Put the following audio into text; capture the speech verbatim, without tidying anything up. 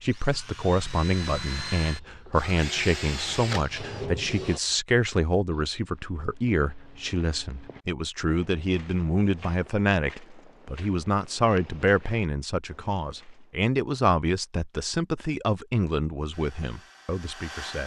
She pressed the corresponding button, and, her hands shaking so much that she could scarcely hold the receiver to her ear, she listened. It was true that he had been wounded by a fanatic, but he was not sorry to bear pain in such a cause, and it was obvious that the sympathy of England was with him, so the speaker said.